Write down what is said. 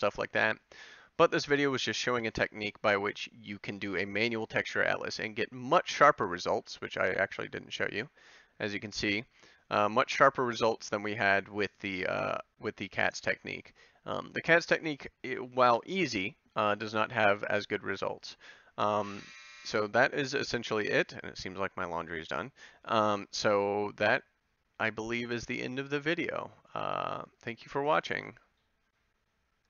stuff like that. But this video was just showing a technique by which you can do a manual texture atlas and get much sharper results, which I actually didn't show you, as you can see, much sharper results than we had with the CATS technique. The CATS technique, while easy, does not have as good results. So that is essentially it, and it seems like my laundry is done. So that, I believe, is the end of the video. Thank you for watching.